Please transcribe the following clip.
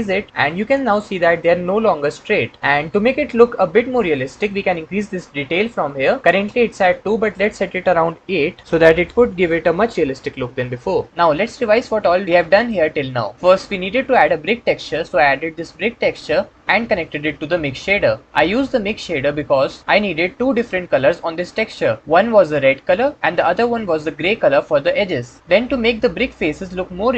it, and you can now see that they are no longer straight. And to make it look a bit more realistic, we can increase this detail from here. Currently it's at 2, but let's set it around 8 so that it would give it a much realistic look than before. Now let's revise what all we have done here till now. First, we needed to add a brick texture, so I added this brick texture and connected it to the mix shader. I used the mix shader because I needed 2 different colors on this texture. One was the red color and the other one was the grey color for the edges. Then to make the brick faces look more